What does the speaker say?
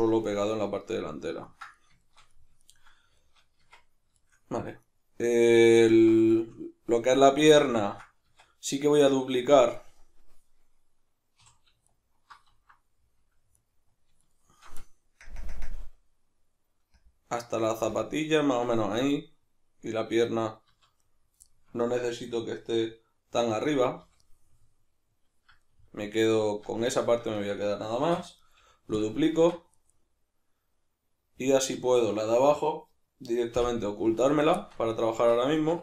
solo pegado en la parte delantera. Vale. Lo que es la pierna, sí que voy a duplicar hasta la zapatilla, más o menos ahí. Y la pierna no necesito que esté tan arriba. Me quedo con esa parte, me voy a quedar nada más. Lo duplico. Y así puedo la de abajo directamente ocultármela para trabajar ahora mismo.